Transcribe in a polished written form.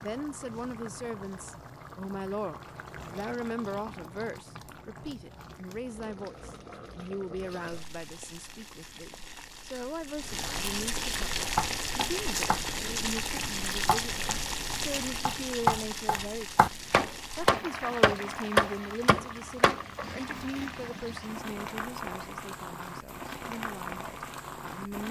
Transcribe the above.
Then said one of his servants, O my lord, if thou remember aught of verse, repeat it, and raise thy voice, and he will be aroused by this and speak with thee. So I versified in these two couplets. The king of it, in his cooking of his visitor, showed his peculiar nature very clear. Such of his followers as came within the limits of the city were entertained by the persons near to whose houses they found themselves in the line of it.